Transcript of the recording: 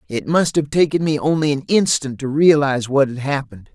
It must have taken me only an instant to realize what had happened.